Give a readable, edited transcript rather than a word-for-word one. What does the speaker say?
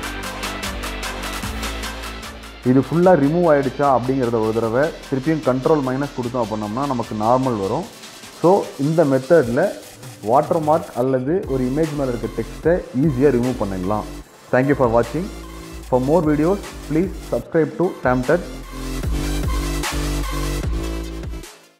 இது ஃபுல்லாக ரிமூவ் ஆகிடுச்சா அப்படிங்கிறத ஒரு தடவை திருப்பியும் கண்ட்ரோல் மைனஸ் கொடுத்தோம் அப்படின்னோம்னா நமக்கு நார்மல் வரும். ஸோ இந்த மெத்தடில் வாட்டர் மார்க் அல்லது ஒரு இமேஜ் மேலே இருக்க டெக்ஸ்ட்டை ஈஸியாக ரிமூவ் பண்ணிடலாம். தேங்க்யூ ஃபார் வாட்சிங். For more videos please subscribe to TamTouch.